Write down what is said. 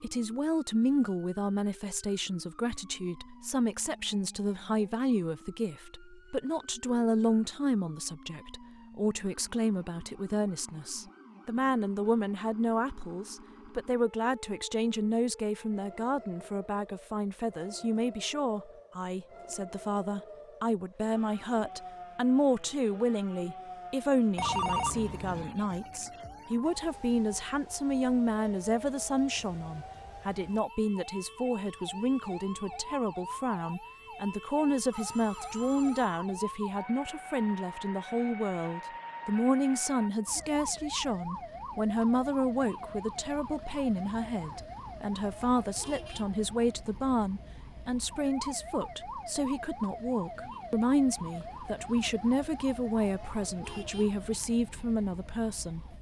It is well to mingle with our manifestations of gratitude some exceptions to the high value of the gift, but not to dwell a long time on the subject, or to exclaim about it with earnestness. The man and the woman had no apples, but they were glad to exchange a nosegay from their garden for a bag of fine feathers, you may be sure. "Aye," said the father, "I would bear my hurt, and more too, willingly, if only she might see the gallant knights." He would have been as handsome a young man as ever the sun shone on, had it not been that his forehead was wrinkled into a terrible frown, and the corners of his mouth drawn down as if he had not a friend left in the whole world. The morning sun had scarcely shone when her mother awoke with a terrible pain in her head, and her father slipped on his way to the barn and sprained his foot, so he could not walk. Reminds me that we should never give away a present which we have received from another person.